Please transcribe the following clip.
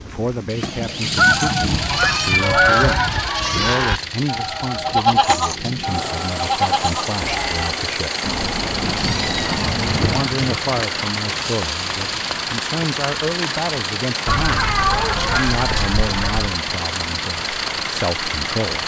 Before the base captain could speak, he left the room, nor was any response given to the attention signal the captain flashed throughout the ship. Wandering afar from my story that concerns our early battles against the Hound, and not our more modern problems of self-control,